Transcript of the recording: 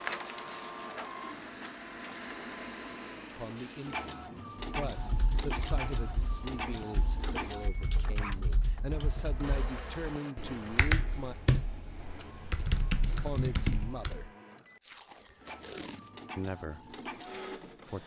upon the infantry, but the sight of it sleeping in its cradle overcame me, and of a sudden I determined to wreak my on its mother. Never. For